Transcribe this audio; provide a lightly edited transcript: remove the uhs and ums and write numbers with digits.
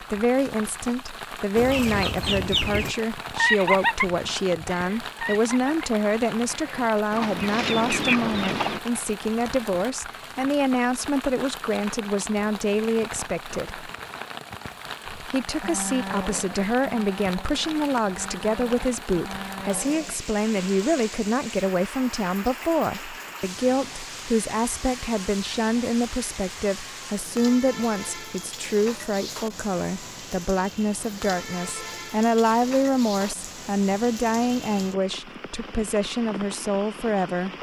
The very instant, the very night of her departure, she awoke to what she had done. It was known to her that Mr. Carlyle had not lost a moment in seeking a divorce, and the announcement that it was granted was now daily expected. He took a seat opposite to her and began pushing the logs together with his boot, as he explained that he really could not get away from town before. The guilt, whose aspect had been shunned in the perspective, assumed at once its true frightful color, the blackness of darkness, and a lively remorse, a never-dying anguish, took possession of her soul forever.